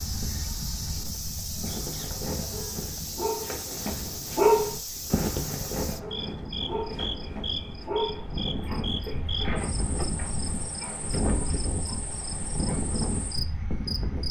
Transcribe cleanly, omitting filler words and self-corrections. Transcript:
(no speech)